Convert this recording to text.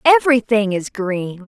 Everything is green.